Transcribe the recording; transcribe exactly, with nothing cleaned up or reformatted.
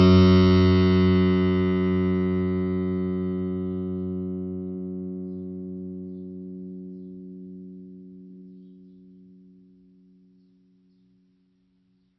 (no speech)